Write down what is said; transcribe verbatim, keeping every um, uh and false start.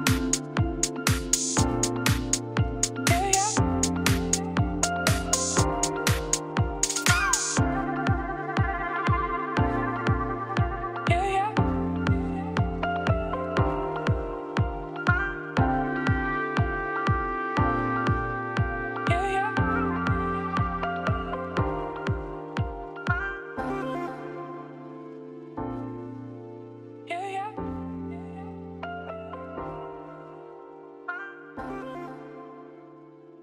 (no speech)